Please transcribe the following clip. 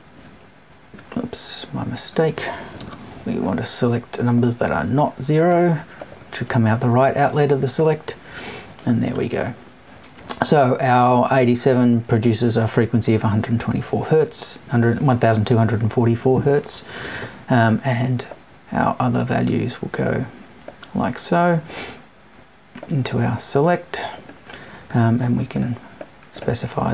Oops, my mistake. We want to select numbers that are not 0, which should come out the right outlet of the select, and there we go. So our 87 produces a frequency of 124 Hertz, 1244 Hertz, and our other values will go like so into our select, and we can specify